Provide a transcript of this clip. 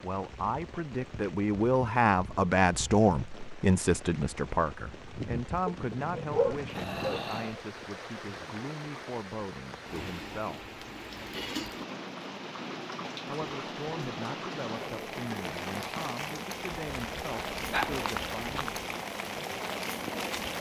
Well, I predict that we will have a bad storm, insisted Mr. Parker. And Tom could not help wishing that the scientist would keep his gloomy forebodings to himself. However, the storm had not developed up to noon, and Tom, with Mr. Day himself, stood defiant.